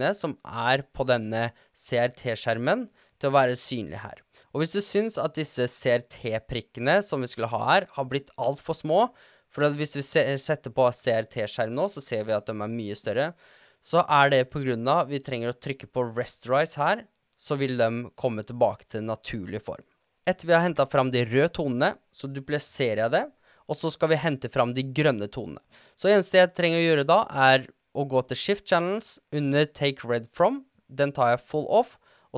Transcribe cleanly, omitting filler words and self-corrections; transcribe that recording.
som på denne CRT-skjermen til å være synlig her. Og hvis du synes at disse CRT-prikkene som vi skulle ha her, har blitt alt for små, for hvis vi setter på CRT-skjerm nå, så ser vi at de mye større, så det på grunn av vi trenger å trykke på Rasterize her, så vil de komme tilbake til naturlig form. Etter vi har hentet fram de røde tonene, så dupliserer jeg det, og så skal vi hente fram de grønne tonene. Så eneste jeg trenger å gjøre da, å gå til Shift Channels under Take Red From, den tar jeg full off,